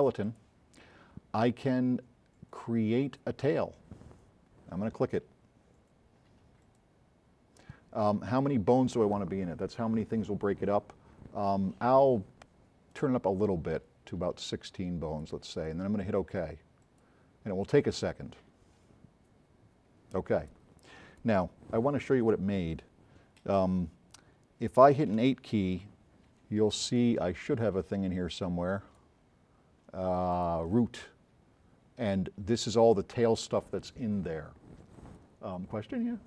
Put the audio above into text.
skeleton, I can create a tail. I'm going to click it. How many bones do I want to be in it? That's how many things will break it up. I'll turn it up a little bit to about 16 bones, let's say, and then I'm going to hit OK. And it will take a second. OK. Now, I want to show you what it made. If I hit an 8 key, you'll see I should have a thing in here somewhere. Root. And this is all the tail stuff that's in there. Question? Yeah?